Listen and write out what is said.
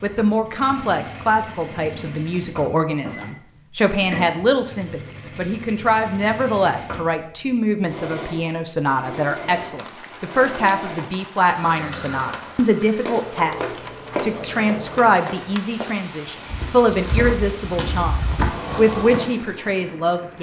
With the more complex classical types of the musical organism, Chopin had little sympathy, but he contrived nevertheless to write 2 movements of a piano sonata that are excellent. The first half of the B-flat minor sonata is a difficult task to transcribe the easy transition, full of an irresistible charm, with which he portrays love's